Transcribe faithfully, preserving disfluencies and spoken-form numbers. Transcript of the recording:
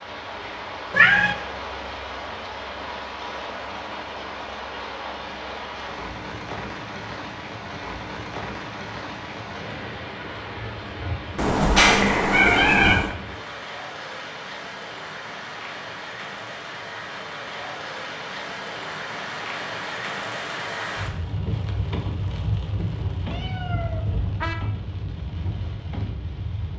(no speech)